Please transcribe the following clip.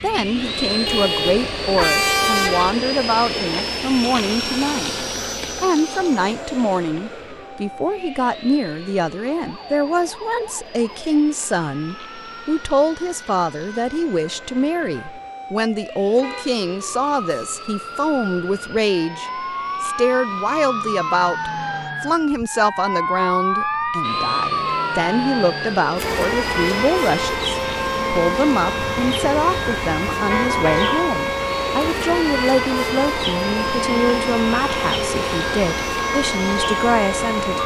Then he came to a great forest and wandered about in it from morning to night, and from night to morning, before he got near the other end. There was once a king's son who told his father that he wished to marry. When the old king saw this, he foamed with rage, stared wildly about, flung himself on the ground, and died. Then he looked about for the 3 bulrushes, pulled them up, and set off with them on his way home. I would join with Lady Midlothian in putting you into a madhouse if you did. Visions de Grey assented.